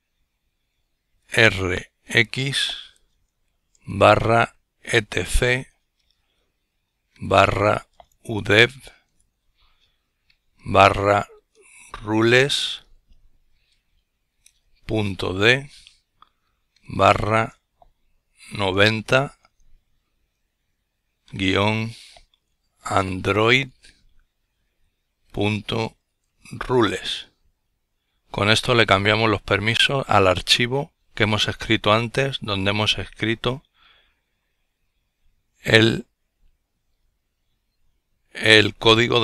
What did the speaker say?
rx//Android.rules. Con esto le cambiamos los permisos al archivo que hemos escrito antes, donde hemos escrito el código